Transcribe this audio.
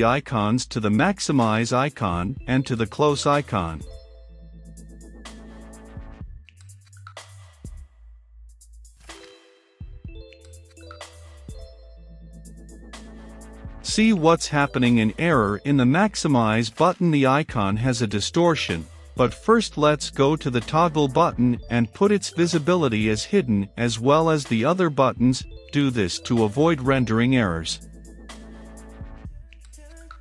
icons to the maximize icon and to the close icon. See what's happening in error in the maximize button. The icon has a distortion, but first let's go to the toggle button and put its visibility as hidden as well as the other buttons. Do this to avoid rendering errors.